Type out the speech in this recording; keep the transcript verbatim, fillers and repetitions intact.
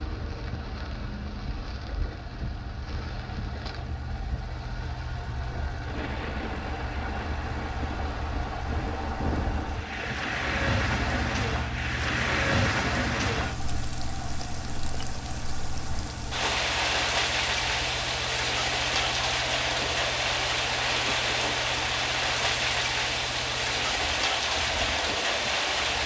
(no speech)